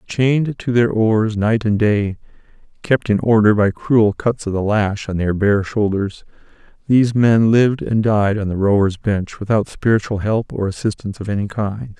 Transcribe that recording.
chained to their oars night and day, kept in order by cruel cuts of the lash on their bare shoulders, these men lived and died on the rower's bench without spiritual help or assistance of any kind.